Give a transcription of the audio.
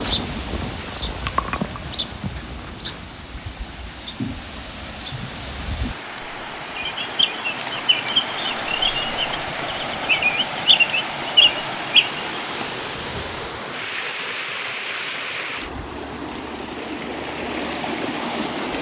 (no speech)